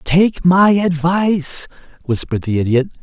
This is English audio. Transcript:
"Take my advice," whispered the idiot.